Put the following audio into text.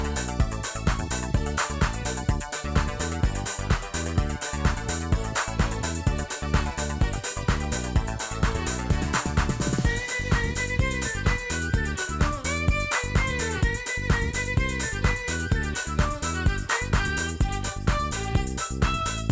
(no speech)